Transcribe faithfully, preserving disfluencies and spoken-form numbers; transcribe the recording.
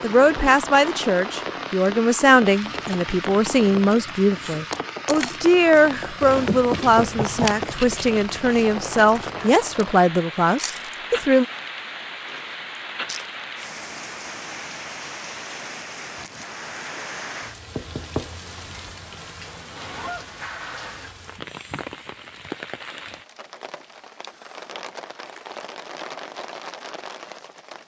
The road passed by the church, the organ was sounding, and the people were singing most beautifully. "Oh dear!" groaned Little Klaus in the sack, twisting and turning himself. "Yes," replied Little Klaus. He threw